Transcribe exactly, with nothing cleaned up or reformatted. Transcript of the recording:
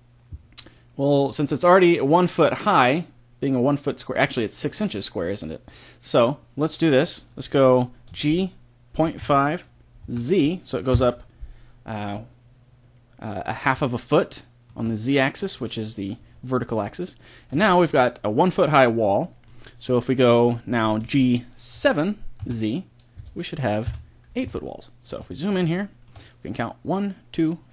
Well, since it's already one foot high, being a one foot square, actually it's six inches square, isn't it? So let's do this. Let's go G zero point five Z, so it goes up uh, uh, a half of a foot on the z-axis, which is the vertical axis. And now we've got a one foot high wall. So if we go now G seven Z, we should have eight foot walls. So if we zoom in here, we can count one, two,